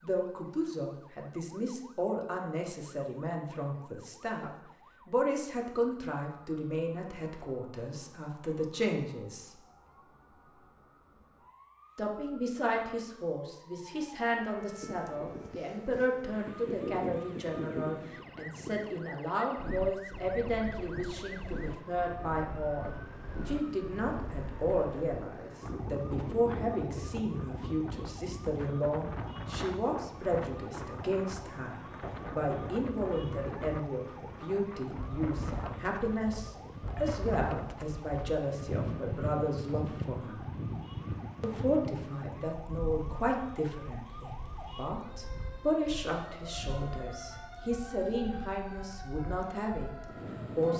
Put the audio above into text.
Though Kutuzov had dismissed all unnecessary men from the staff, Borís had contrived to remain at headquarters after the changes. Stopping beside his horse, with his hand on the saddle, the Emperor turned to the cavalry general and said in a loud voice, evidently wishing to be heard by all. She did not at all realize that before having seen her future sister-in-law, she was prejudiced against her by involuntary envy of her beauty, youth, and happiness, as well as by jealousy of her brother's love for her. To fortify that known quite differently, but Borís shrugged his shoulders. His Serene Highness would not have it, or